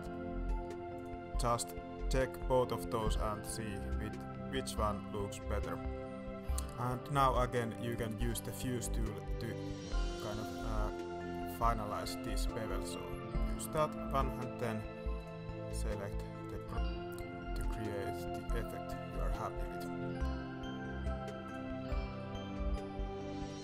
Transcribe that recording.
Just check both of those and see which one looks better. And now again you can use the fuse tool to kind of finalize this bevel. So use that one and then select to create the effect you are happy with.